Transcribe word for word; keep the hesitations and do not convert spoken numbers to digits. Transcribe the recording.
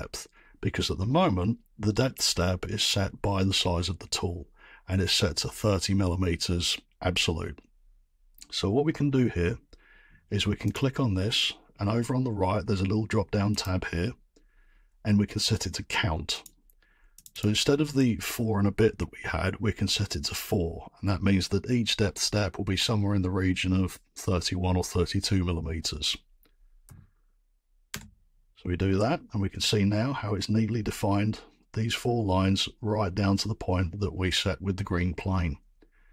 depth, because at the moment the depth step is set by the size of the tool and it's set to thirty millimeters absolute. So what we can do here is we can click on this, and over on the right there's a little drop down tab here, and we can set it to count. So instead of the four and a bit that we had, we can set it to four, and that means that each depth step will be somewhere in the region of thirty-one or thirty-two millimeters. So we do that, and we can see now how it's neatly defined these four lines right down to the point that we set with the green plane.